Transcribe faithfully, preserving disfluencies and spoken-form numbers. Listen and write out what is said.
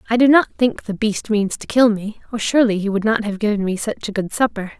I do not think the beast means to kill me, or surely he would not have given me such a good supper.